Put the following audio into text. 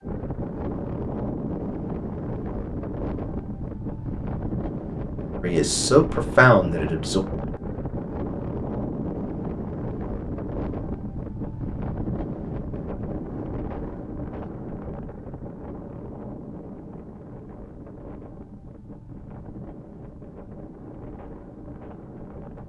Is so profound that it absorbs.